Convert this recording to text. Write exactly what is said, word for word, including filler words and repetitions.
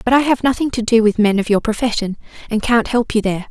But I have nothing to do with men of your profession, and can't help you there.